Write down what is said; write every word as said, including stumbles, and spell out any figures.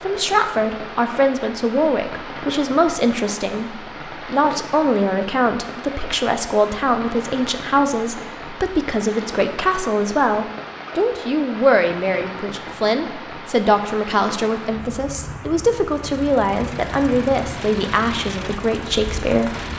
From Stratford, our friends went to Warwick, which was most interesting, not only on account of the picturesque old town with its ancient houses, but because of its great castle as well. "Don't you worry, Mary Bridget Flynn," said Doctor McAllister with emphasis. It was difficult to realize that under this lay the ashes of the great Shakespeare.